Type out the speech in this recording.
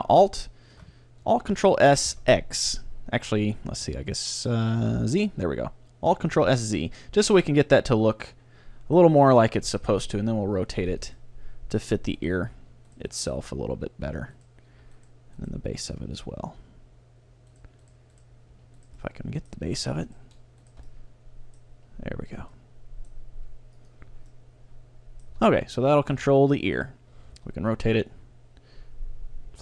Alt Control S X. Actually, let's see, I guess Z. There we go. Alt Control S Z, just so we can get that to look a little more like it's supposed to, and then we'll rotate it to fit the ear itself a little bit better, and then the base of it as well. If I can get the base of it. There we go. Okay, so that'll control the ear. We can rotate it